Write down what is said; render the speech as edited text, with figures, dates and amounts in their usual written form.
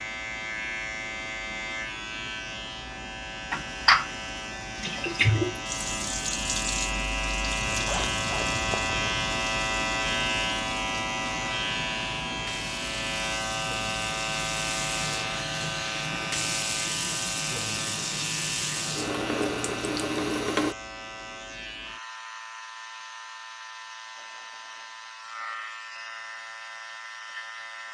(no speech)